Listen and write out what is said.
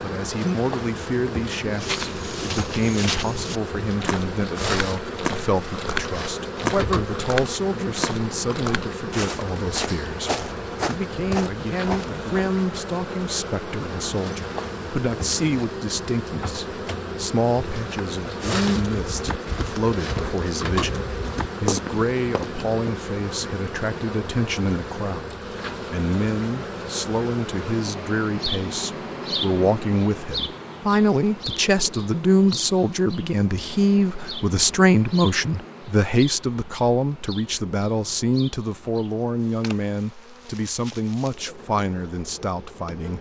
But as he mortally feared these shafts, it became impossible for him to invent a tale he felt he could trust. However, the tall soldier seemed suddenly to forget all those fears. He became again a grim, stalking specter of a soldier, could not see with distinctness. Small patches of green mist floated before his vision. His gray, appalling face had attracted attention in the crowd, and men, slowing to his dreary pace, were walking with him. Finally, the chest of the doomed soldier began to heave with a strained motion. The haste of the column to reach the battle seemed to the forlorn young man to be something much finer than stout fighting.